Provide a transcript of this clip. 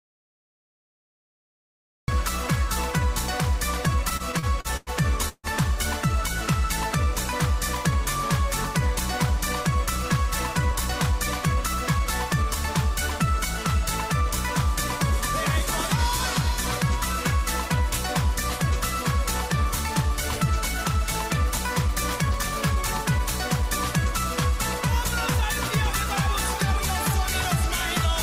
(no speech)